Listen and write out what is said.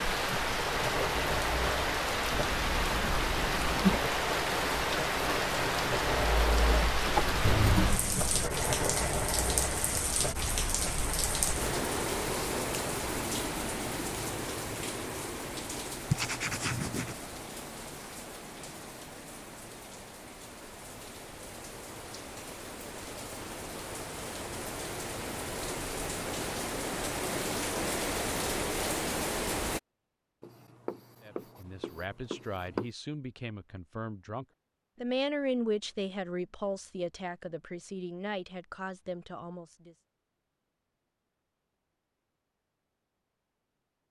Rapid stride, he soon became a confirmed drunkard. The manner in which they had repulsed the attack of the preceding night had caused them to almost